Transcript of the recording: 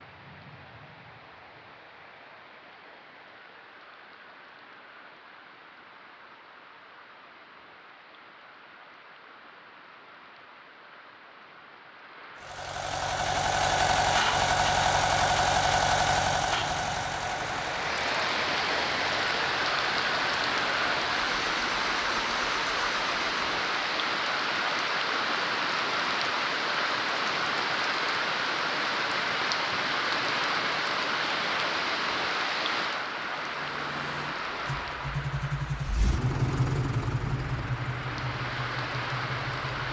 (no speech)